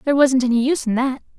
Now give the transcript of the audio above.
There wasn't any use in that.